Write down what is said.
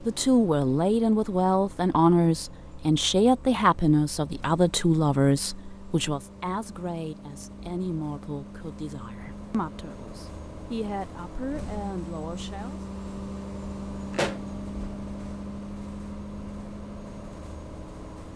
The two were laden with wealth and honors, and shared the happiness of the other two lovers, which was as great as any mortal could desire. Mud turtles. He had upper and lower shells.